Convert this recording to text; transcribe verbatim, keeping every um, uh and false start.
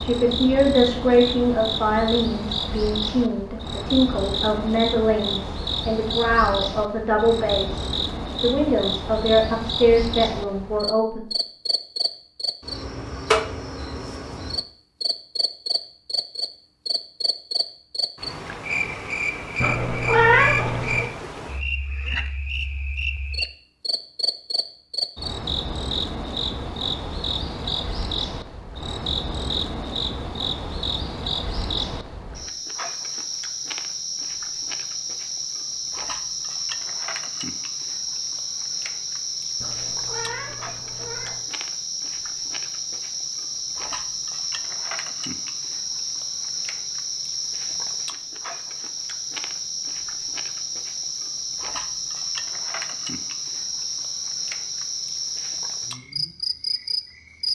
She could hear the scraping of violins being tuned, the tinkle of mandolins, and the growl of the double bass. The windows of their upstairs bedroom were open.